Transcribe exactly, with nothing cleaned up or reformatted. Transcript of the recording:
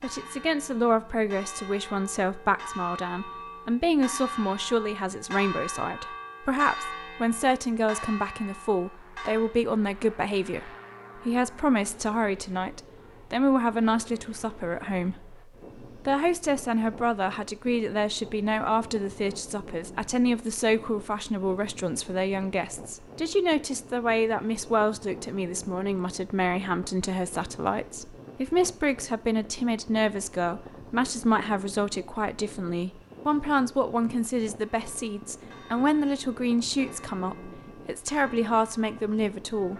But it's against the law of progress to wish oneself back Smile Down, and being a sophomore surely has its rainbow side. Perhaps, when certain girls come back in the fall, they will be on their good behaviour. He has promised to hurry tonight, then we will have a nice little supper at home. The hostess and her brother had agreed that there should be no after the theatre suppers at any of the so-called fashionable restaurants for their young guests. "Did you notice the way that Miss Wells looked at me this morning?" muttered Mary Hampton to her satellites. If Miss Briggs had been a timid, nervous girl, matters might have resulted quite differently. One plants what one considers the best seeds, and when the little green shoots come up, it's terribly hard to make them live at all.